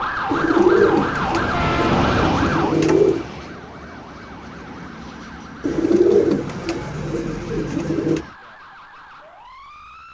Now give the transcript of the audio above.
(no speech)